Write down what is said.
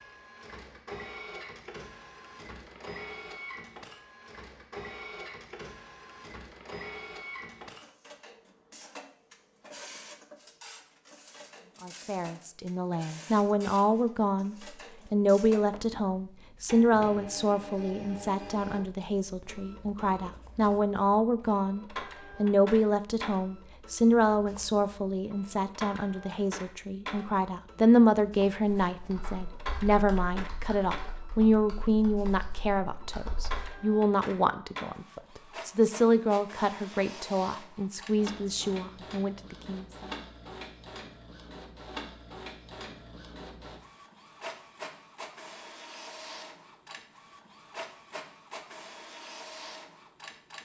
Fairest in the land. Now when all were gone, and nobody left at home, Cinderella went sorrowfully and sat down under the hazel tree, and cried out. Now when all were gone, and nobody left at home, Cinderella went sorrowfully and sat down under the hazel tree, and cried out. Then the mother gave her a knife and said, "Never mind, cut it off. When you are queen you will not care about toes. You will not want to go on foot." So the silly girl cut her great toe off, and squeezed the shoe on, and went to the king's son.